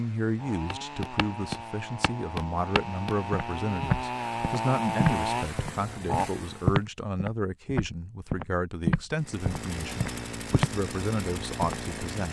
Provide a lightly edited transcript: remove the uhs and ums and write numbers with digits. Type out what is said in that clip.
here used to prove the sufficiency of a moderate number of representatives does not in any respect contradict what was urged on another occasion with regard to the extensive information which the representatives ought to possess.